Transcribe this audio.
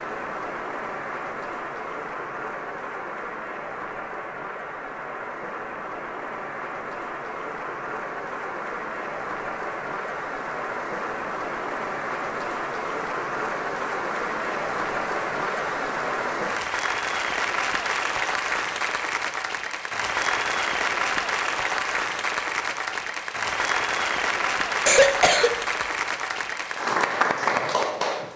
(no speech)